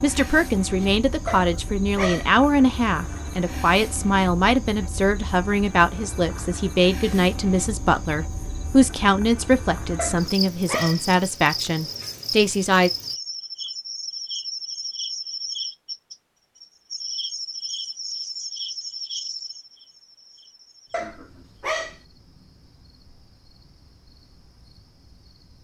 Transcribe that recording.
Mr. Perkins remained at the cottage for nearly an hour and a half, and a quiet smile might have been observed hovering about his lips as he bade good night to Mrs. Butler, whose countenance reflected something of his own satisfaction. Daisy's eyes